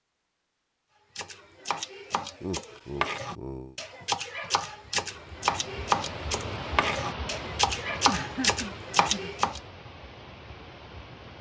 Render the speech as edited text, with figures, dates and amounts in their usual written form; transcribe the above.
(no speech)